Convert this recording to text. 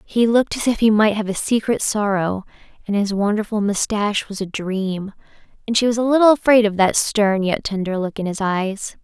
He looked as if he might have a secret sorrow, and his wonderful mustache was a dream, and she was a little afraid of that stern yet tender look in his eyes.